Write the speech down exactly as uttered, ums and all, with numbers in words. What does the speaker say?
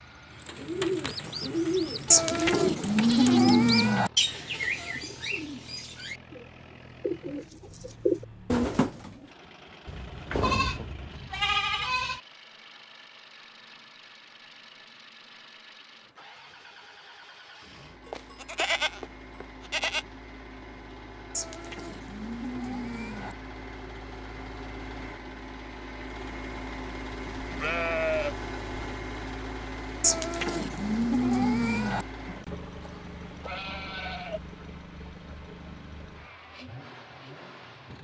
(no speech)